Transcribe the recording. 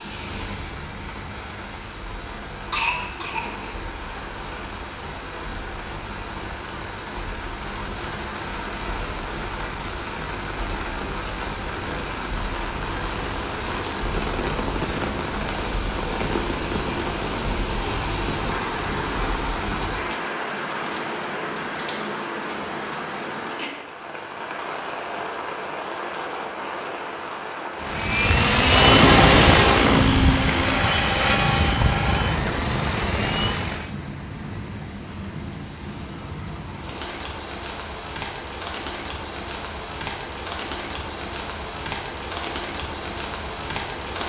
(no speech)